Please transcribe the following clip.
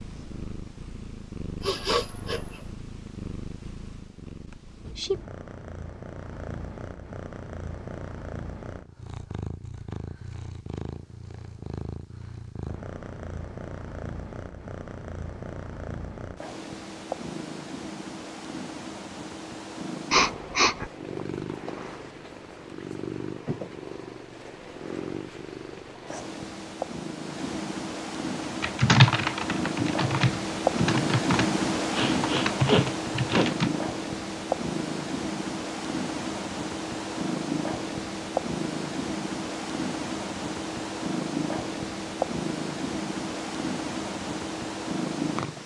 Sheep.